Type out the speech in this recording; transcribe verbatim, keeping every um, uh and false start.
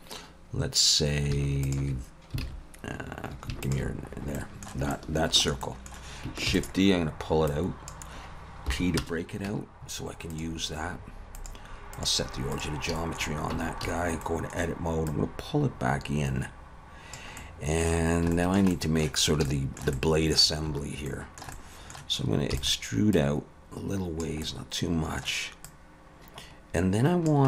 let's say, uh, give me your, there, that, that circle. Shift D, I'm going to pull it out. P to break it out, so I can use that. I'll set the origin of geometry on that guy. Go into edit mode. I'm going to pull it back in. And now I need to make sort of the, the blade assembly here. So I'm going to extrude out a little ways, not too much. And then I want